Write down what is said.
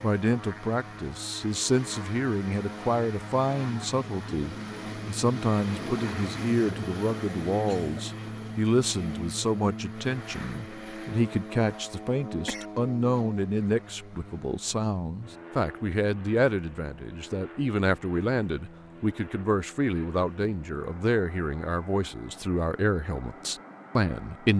By dint of practice, his sense of hearing had acquired a fine subtlety, and sometimes putting his ear to the rugged walls, he listened with so much attention that he could catch the faintest, unknown and inexplicable sounds. In fact, we had the added advantage that even after we landed, we could converse freely without danger of their hearing our voices through our air helmets. Plan in